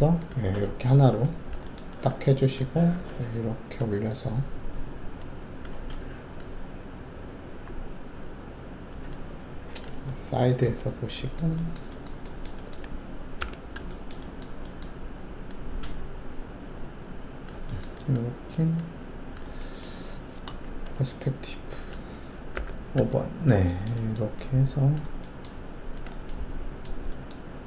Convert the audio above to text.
이렇게 하나로 딱 해주시고 이렇게 올려서 사이드에서 보시고 이렇게 퍼스펙티브 5번 이렇게 해서